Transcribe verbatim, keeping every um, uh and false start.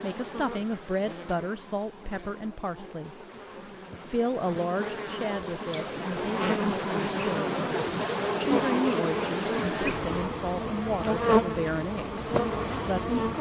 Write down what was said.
Make a stuffing of bread, butter, salt, pepper, and parsley. Fill a large shad with this and dip it in the Choose the oysters and cook them in salt and water to bear an egg. Let them